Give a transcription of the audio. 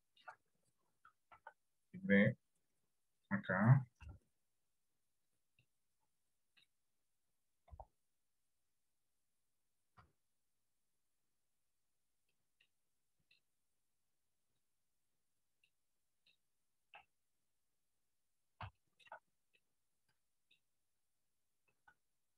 V acá.